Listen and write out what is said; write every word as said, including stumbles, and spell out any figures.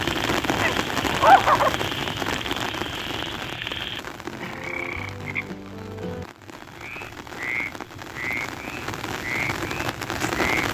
(no speech)